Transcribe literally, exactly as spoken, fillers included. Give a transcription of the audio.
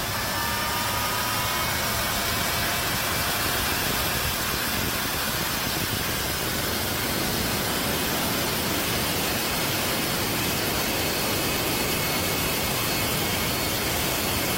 (no speech)